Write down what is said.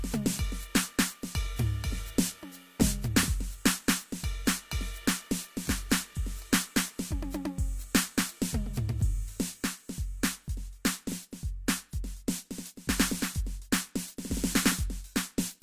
(no speech)